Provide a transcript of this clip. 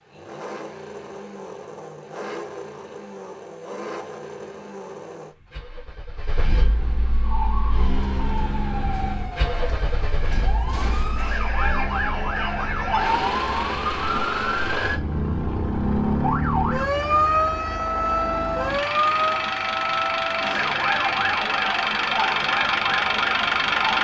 (no speech)